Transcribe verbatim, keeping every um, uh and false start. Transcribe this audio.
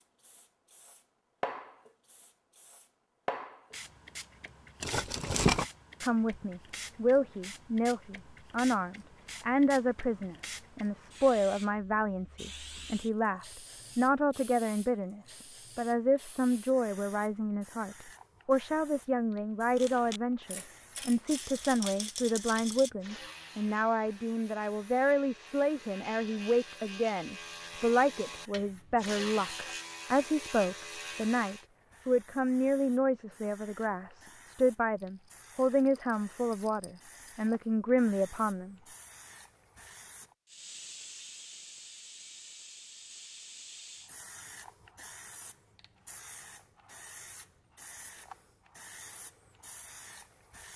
Come with me, will he, nill he, unarmed, and as a prisoner, in the spoil of my valiancy. And he laughed, not altogether in bitterness, but as if some joy were rising in his heart. Or shall this youngling ride at all adventure, and seek to sunway through the blind woodlands? And now I deem that I will verily slay him ere he wake again. Belike it were his better luck. As he spoke, the knight, who had come nearly noiselessly over the grass, stood by them, holding his helm full of water, and looking grimly upon them.